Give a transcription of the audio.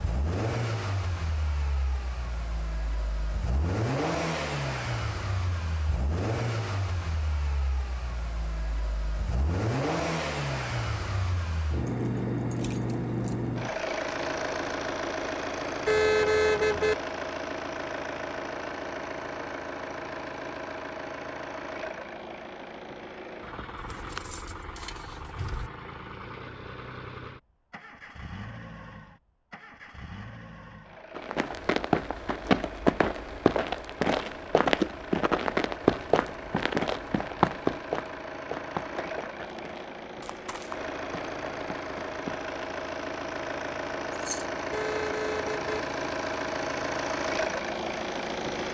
(no speech)